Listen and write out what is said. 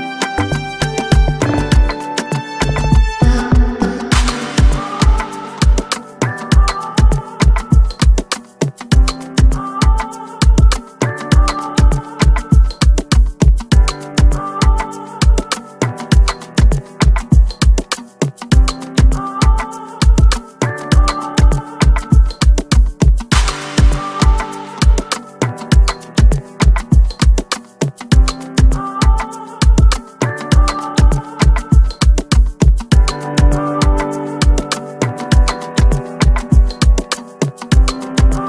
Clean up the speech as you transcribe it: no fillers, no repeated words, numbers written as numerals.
(no speech)